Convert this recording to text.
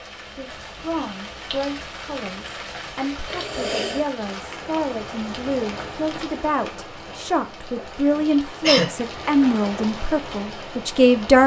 with strong, bright colors, and clusters of yellow, scarlet, and blue floated about, shot with brilliant flakes of emerald and purple, which gave dark